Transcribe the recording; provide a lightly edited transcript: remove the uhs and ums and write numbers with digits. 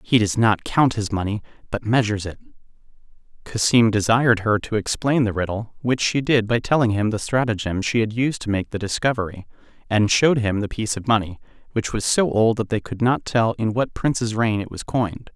He does not count his money, but measures it. Cassim desired her to explain the riddle, which she did by telling him the stratagem she had used to make the discovery, and showed him the piece of money, which was so old that they could not tell in what prince's reign it was coined.